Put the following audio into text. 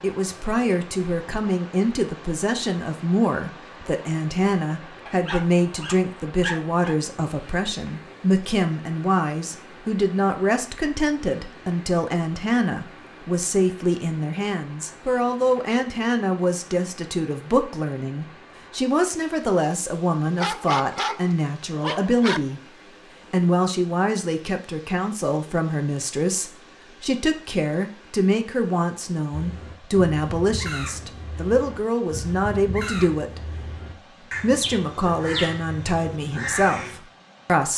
It was prior to her coming into the possession of Moore that Aunt Hannah had been made to drink the bitter waters of oppression. McKim and Wise, who did not rest contented until Aunt Hannah was safely in their hands. For although Aunt Hannah was destitute of book learning, she was nevertheless a woman of thought and natural ability. And while she wisely kept her counsel from her mistress, she took care to make her wants known to an abolitionist. The little girl was not able to do it. Mr. Macaulay then untied me himself.